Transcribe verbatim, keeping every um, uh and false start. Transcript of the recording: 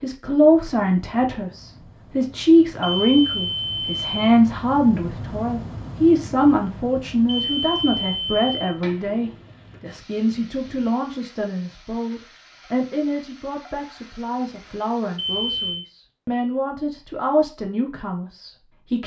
His clothes are in tatters, his cheeks are wrinkled, his hands hardened with toil. He is some unfortunate who does not have bread every day. The skins he took to Launceston in his boat, and in it he brought back supplies of flour and groceries. The man wanted to oust the newcomers. He